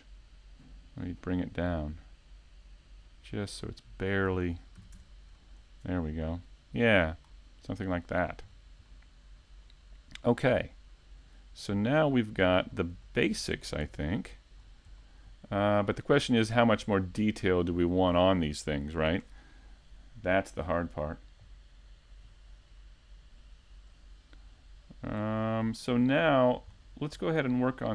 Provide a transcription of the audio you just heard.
Let me bring it down just so it's barely, there we go. Yeah, something like that. Okay, so now we've got the basics, I think. But the question is, how much more detail do we want on these things, right? That's the hard part. So now let's go ahead and work on